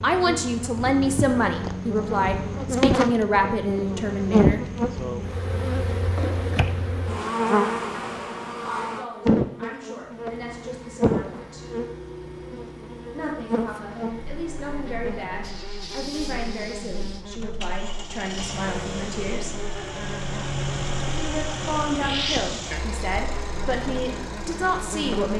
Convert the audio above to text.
"I want you to lend me some money," he replied, speaking in a rapid and determined manner. I'm sure, and that's just the sum I want. "Nothing, Papa. At least nothing very bad. I believe I am very silly," she replied, trying to smile through her tears. "He had fallen down the hill," he said, but he did not see what